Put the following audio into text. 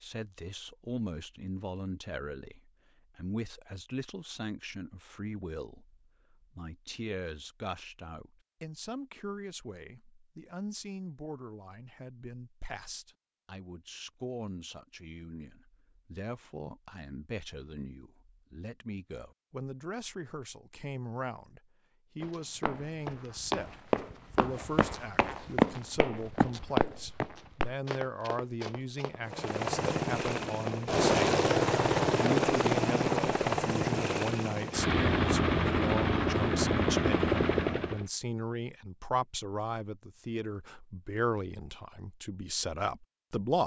said this almost involuntarily, and with as little sanction of free will. My tears gushed out. In some curious way, the unseen borderline had been passed. I would scorn such a union. Therefore I am better than you. Let me go. When the dress rehearsal came round, he was surveying the set for the first act with considerable complaints. Then there are the amusing accidents that happen on the stage, due to the inevitable confusion of one-night stands with long jumps each day, when scenery and props arrive at the theater barely in time to be set up. The block